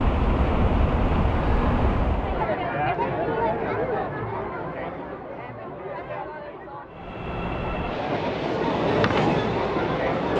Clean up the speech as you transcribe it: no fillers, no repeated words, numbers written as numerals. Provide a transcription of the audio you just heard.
(no speech)